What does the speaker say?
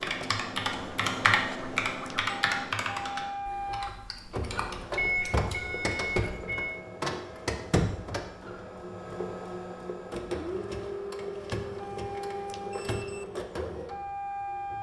(no speech)